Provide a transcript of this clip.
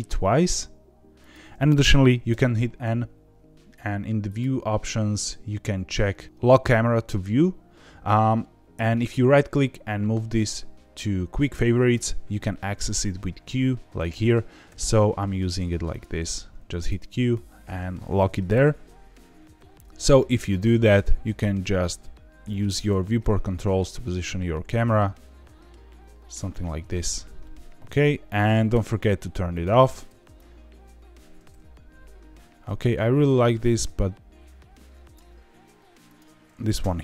twice. And additionally, you can hit N, and in the view options, you can check lock camera to view. And if you right click and move this to quick favorites, you can access it with Q, like here. So I'm using it like this, just hit Q and lock it there. So if you do that, you can just use your viewport controls to position your camera, something like this. Okay, and don't forget to turn it off. Okay, I really like this, but this one